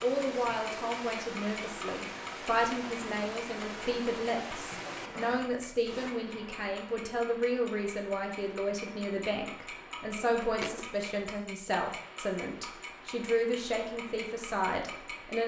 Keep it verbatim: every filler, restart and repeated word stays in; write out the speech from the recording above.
All the while Tom waited nervously, biting his nails and with fevered lips, knowing that Stephen, when he came, would tell the real reason why he had loitered near the bank, and so point suspicion to himself. Timid, she drew the shaking thief aside, and in